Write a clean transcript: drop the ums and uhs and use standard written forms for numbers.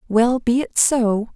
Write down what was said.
Well, be it so.